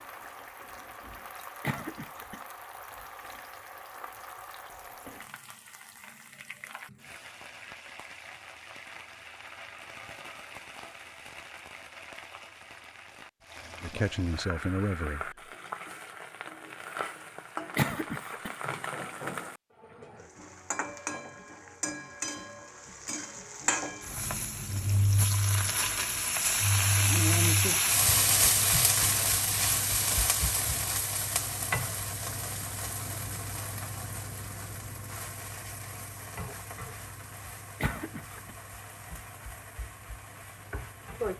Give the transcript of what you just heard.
Catching himself in a reverie. Oi.